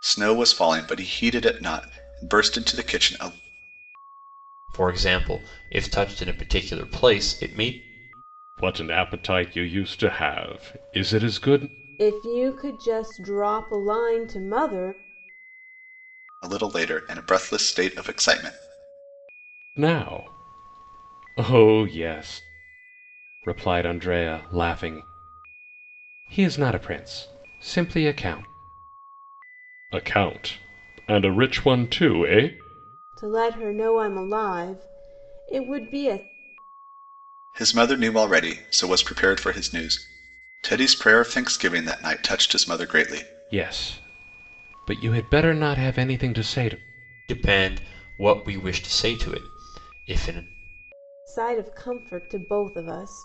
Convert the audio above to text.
Snow was falling, but he heeded it not, and burst into the kitchen. For example, if touched in a particular place, it may... What an appetite you used to have. Is it as good? If you could just drop a line to Mother... A little later, in a breathless state of excitement. Now? Oh, yes, replied Andrea, laughing. He is not a prince, simply a count. A count? And a rich one too, eh? To let her know I'm alive, it would be a... His mother knew already, so was prepared for his news. Teddy's prayer of thanksgiving that night touched his mother greatly. Yes, but you had better not have anything to say to... Depend what we wish to say to it. If in a... Side of comfort to both of us.